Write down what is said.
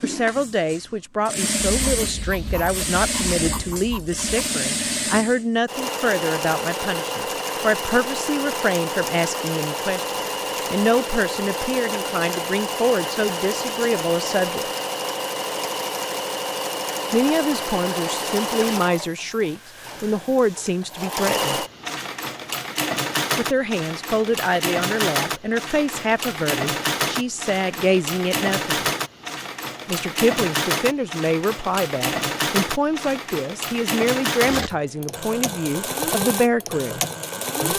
for several days, which brought me so little strength that I was not permitted to leave the sick room, I heard nothing further about my punishment, for I purposely refrained from asking any questions, and no person appeared inclined to bring forward so disagreeable a subject. Many of his poems are simply miser shrieks when the horde seems to be threatened. With her hands folded idly on her lap and her face half averted, she sat gazing at nothing. Mr. Kipling's defenders may reply that, in poems like this, he is merely dramatizing the point of view of the barrack room.